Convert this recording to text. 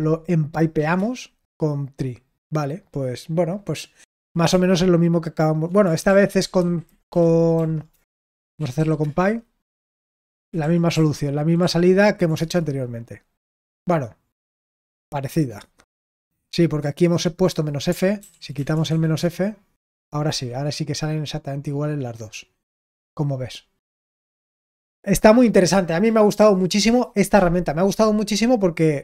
lo empapeamos con tree. Vale, pues bueno, pues más o menos es lo mismo que acabamos. Bueno, esta vez es con vamos a hacerlo con py. La misma solución, la misma salida que hemos hecho anteriormente. Bueno, parecida. Sí, porque aquí hemos puesto -f. Si quitamos el -f, ahora sí que salen exactamente iguales las dos. Como ves. Está muy interesante. A mí me ha gustado muchísimo esta herramienta. Me ha gustado muchísimo porque